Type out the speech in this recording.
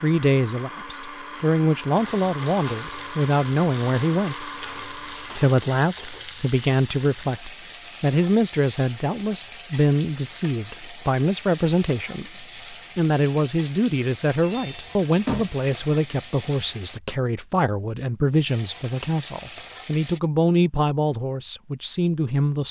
3 days elapsed, during which Launcelot wandered without knowing where he went, till at last he began to reflect that his mistress had doubtless been deceived by misrepresentation, and that it was his duty to set her right. He went to the place where they kept the horses that carried firewood and provisions for the castle, and he took a bony piebald horse, which seemed to him the